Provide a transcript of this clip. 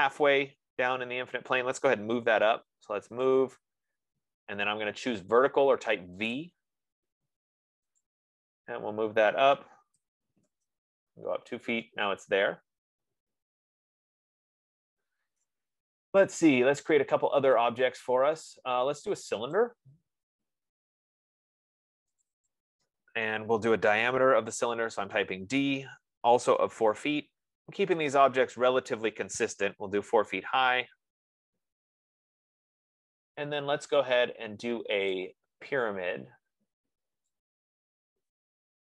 halfway down in the infinite plane. Let's go ahead and move that up. So let's move. And then I'm going to choose vertical or type V. And we'll move that up. Go up 2 feet. Now it's there. Let's see. Let's create a couple other objects for us. Let's do a cylinder. And we'll do a diameter of the cylinder. So I'm typing D, also of 4 feet. I'm keeping these objects relatively consistent. We'll do 4 feet high. And then let's go ahead and do a pyramid.